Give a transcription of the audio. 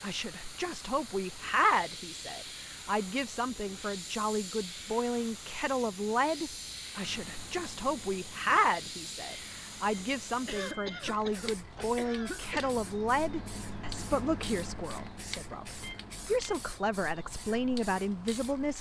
I should just hope we had, he said. I'd give something for a jolly good boiling kettle of lead. I should just hope we had, he said. I'd give something for a jolly good boiling kettle of lead. But look here, Squirrel, said Robert. You're so clever at explaining about invisibleness